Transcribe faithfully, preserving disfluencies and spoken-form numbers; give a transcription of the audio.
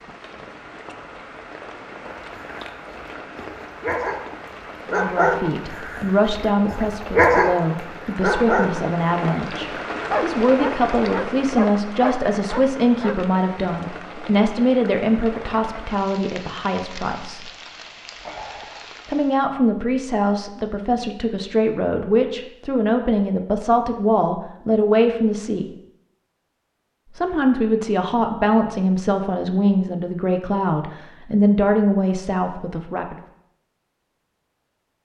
Our feet, and rushed down the precipice below with the swiftness of an avalanche. This worthy couple were fleecing us just as a Swiss innkeeper might have done, and estimated their imperfect hospitality at the highest price. Coming out from the priest's house, the professor took a straight road, which, through an opening in the basaltic wall, led away from the sea. Sometimes we would see a hawk balancing himself on his wings under the gray cloud, and then darting away south with a rapid